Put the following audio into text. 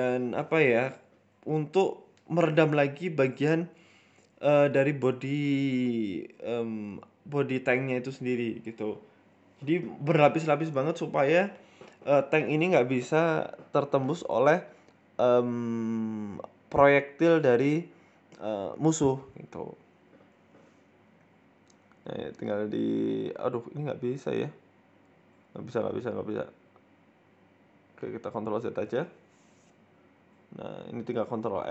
Dan apa ya, untuk meredam lagi bagian dari body tanknya itu sendiri gitu. Jadi berlapis-lapis banget supaya tank ini nggak bisa tertembus oleh proyektil dari musuh gitu. Nah, ya, tinggal ini nggak bisa ya, nggak bisa. Oke, kita Ctrl Z aja. Nah, ini tinggal Ctrl